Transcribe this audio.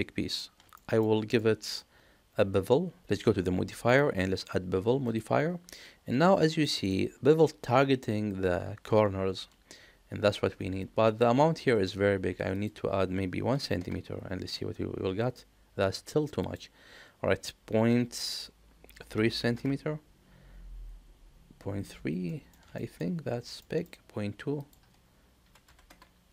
big piece. I will give it a bevel. Let's go to the modifier and let's add bevel modifier. And now as you see, bevel targeting the corners, and that's what we need. But the amount here is very big. I need to add maybe 1 centimeter, and let's see what we will get. That's still too much. All right, 0.3 centimeter, 0.3, I think that's big, 0.2.